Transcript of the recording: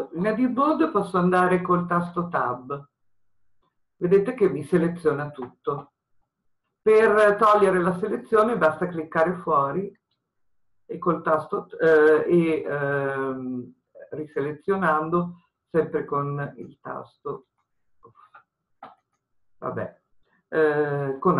Nel Debug posso andare col tasto Tab. Vedete che mi seleziona tutto. Per togliere la selezione basta cliccare fuori e col tasto riselezionando sempre con il tasto con